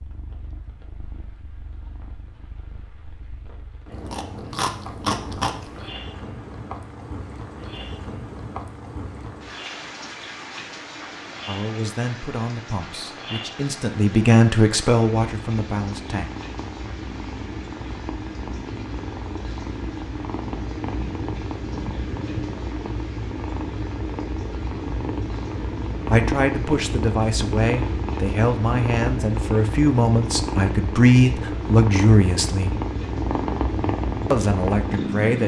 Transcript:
Power was then put on the pumps, which instantly began to expel water from the ballast tank. I tried to push the device away. They held my hands, and for a few moments I could breathe luxuriously. It was an electric ray that